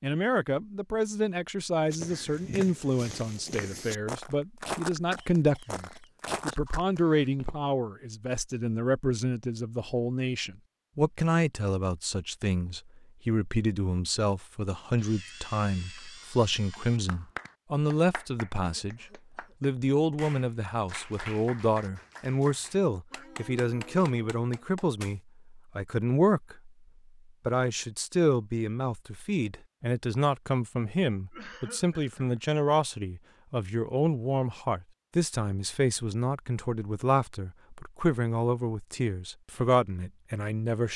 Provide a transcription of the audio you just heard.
In America, the president exercises a certain influence on state affairs, but he does not conduct them. The preponderating power is vested in the representatives of the whole nation. "What can I tell about such things?" he repeated to himself for the 100th time, flushing crimson. On the left of the passage lived the old woman of the house with her old daughter. And worse still, if he doesn't kill me but only cripples me, I couldn't work. But I should still be a mouth to feed. And it does not come from him, but simply from the generosity of your own warm heart. This time his face was not contorted with laughter, but quivering all over with tears. I'd forgotten it, and I never